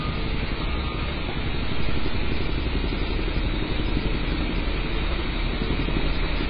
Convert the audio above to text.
(no speech)